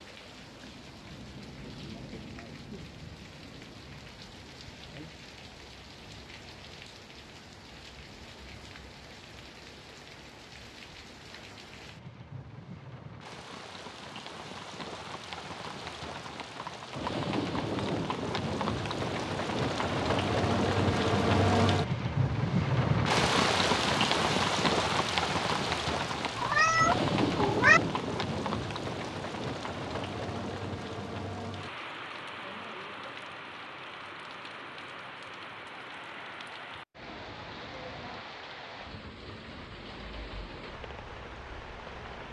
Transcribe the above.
(no speech)